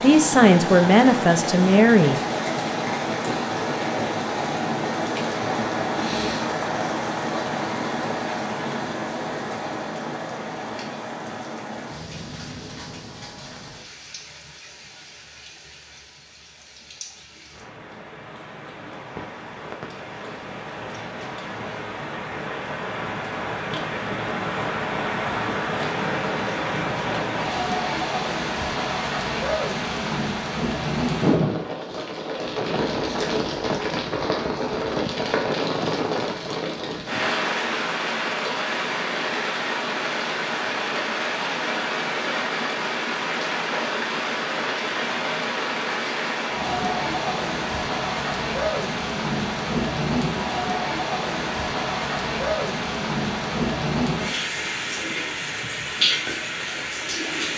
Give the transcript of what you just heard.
These signs were manifest to Mary.